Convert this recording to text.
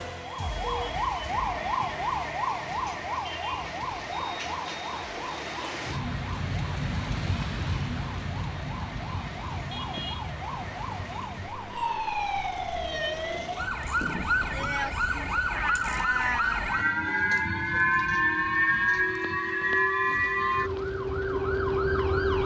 (no speech)